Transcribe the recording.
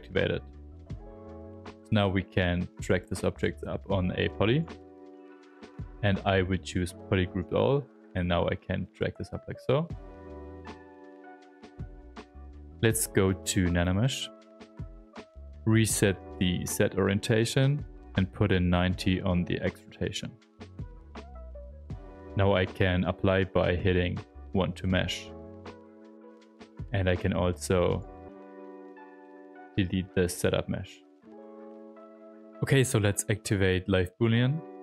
activated. Now we can drag this object up on a poly, and I would choose poly grouped all, and now I can drag this up like so. Let's go to Nanomesh, reset the Z orientation, and put in 90 on the X rotation. Now I can apply by hitting 1 to mesh. And I can also delete the setup mesh. Okay, so let's activate Live Boolean.